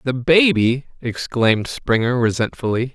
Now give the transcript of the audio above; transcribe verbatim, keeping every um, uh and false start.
The baby! Exclaimed Springer resentfully.